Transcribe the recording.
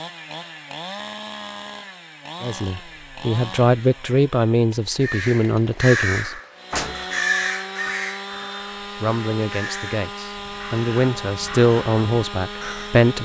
Leslie, you have tried victory by means of superhuman undertakings. Rumbling against the gates, and the Winter, still on horseback, bent